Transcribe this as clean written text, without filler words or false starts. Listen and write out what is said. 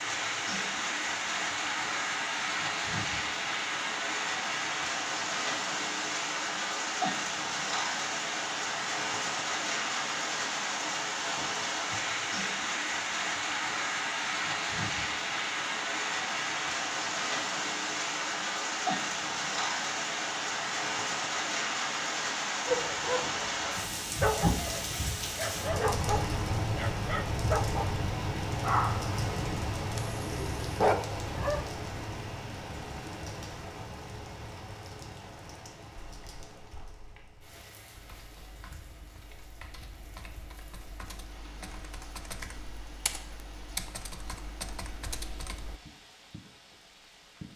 (no speech)